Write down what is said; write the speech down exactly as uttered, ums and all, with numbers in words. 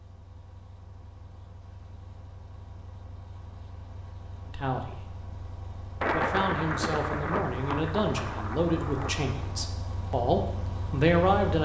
But found himself in the morning in a dungeon loaded with chains. All, they arrived in